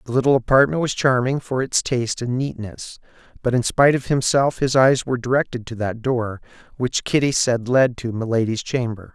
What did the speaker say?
The little apartment was charming for its taste and neatness, but in spite of himself his eyes were directed to that door, which Kitty said led to Milady's chamber.